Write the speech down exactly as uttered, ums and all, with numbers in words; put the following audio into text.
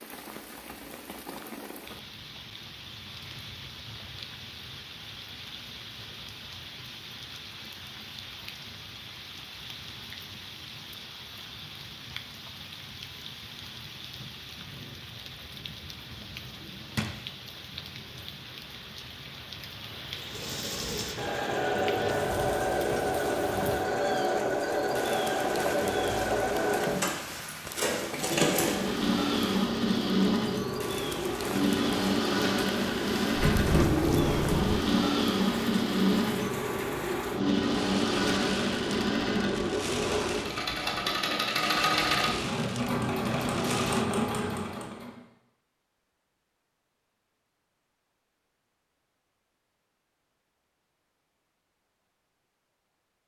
(no speech)